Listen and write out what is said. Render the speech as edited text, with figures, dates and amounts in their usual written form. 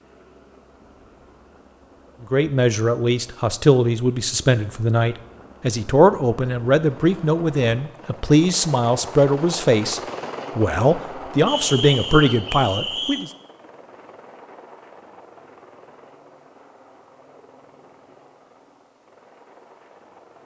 in great measure at least, hostilities would be suspended for the night. As he tore it open and read the brief note within, a pleased smile spread over his face. Well, the officer being a pretty good pilot,